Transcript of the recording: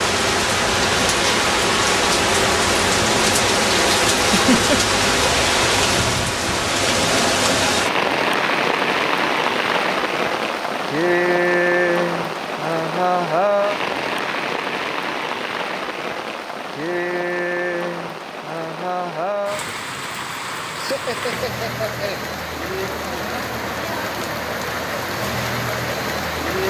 (no speech)